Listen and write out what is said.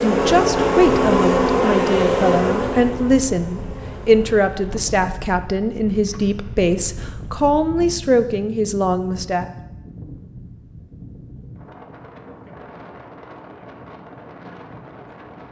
"Just wait a moment, my dear fellow, and listen," interrupted the staff captain in his deep bass, calmly stroking his long moustache.